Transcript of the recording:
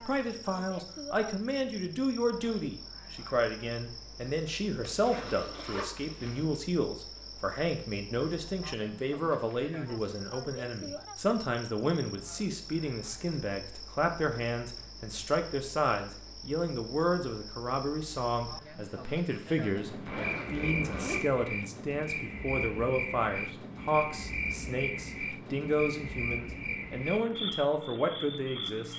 private files. I command you to do your duty," she cried again, and then she herself ducked to escape the mule's heels, for Hank made no distinction in favor of a lady who was an open enemy. Sometimes the women would cease beating the skin bags to clap their hands and strike their sides, yelling the words of the corroboree song as the painted figures like fiends and skeletons danced before the row of fires. Hawks, snakes, dingoes and humans, and no one can tell for what good they exist,